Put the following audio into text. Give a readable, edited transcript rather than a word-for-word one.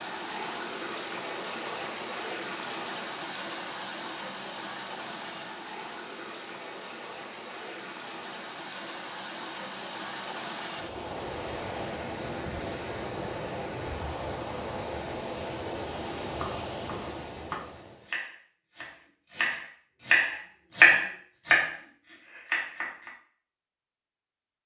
(no speech)